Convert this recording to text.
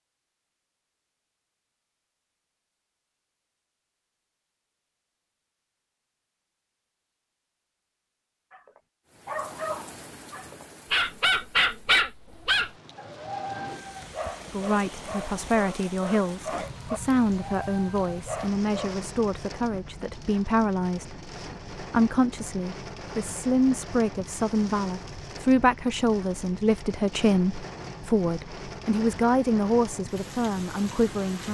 Bright the prosperity of your hills, the sound of her own voice in a measure restored the courage that had been paralyzed. Unconsciously, this slim sprig of southern valor threw back her shoulders and lifted her chin forward, and he was guiding the horses with a firm, unquivering hand.